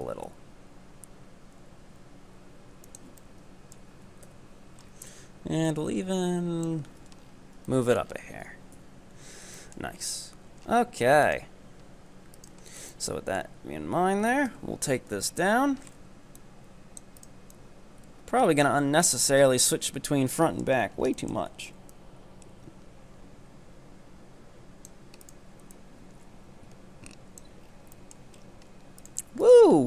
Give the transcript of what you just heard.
a little. And we'll even move it up a hair. Nice. Okay. So with that in mind there, we'll take this down. Probably going to unnecessarily switch between front and back way too much. Woo!